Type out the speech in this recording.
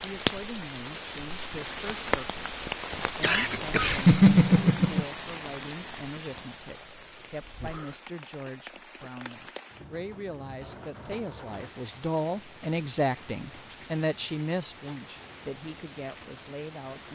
He accordingly changed his first purpose, and sent him to a school for writing and arithmetic, kept by Mr. George Brownlow. Ray realized that Thea's life was dull and exacting, and that she missed lunch that he could get was laid out